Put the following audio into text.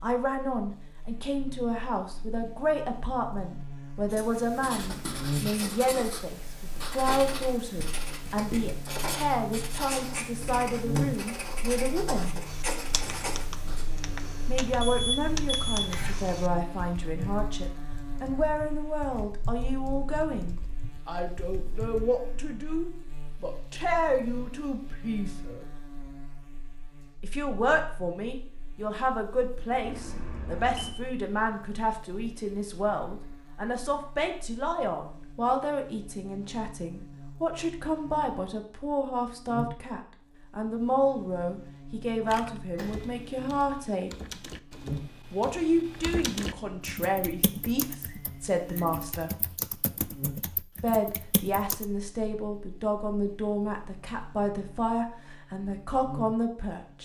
I ran on and came to a house with a great apartment where there was a man named Yellowface with 12 daughters, and the hair was tied to the side of the room with a ribbon. Maybe I won't remember your kindness if ever I find you in hardship. And where in the world are you all going? I don't know what to do but tear you to pieces. If you'll work for me, you'll have a good place, the best food a man could have to eat in this world, and a soft bed to lie on. While they were eating and chatting, what should come by but a poor half-starved cat, and the mole-row he gave out of him would make your heart ache. "What are you doing, you contrary thief?" said the master. Bed, the ass in the stable, the dog on the doormat, the cat by the fire, and the cock on the perch.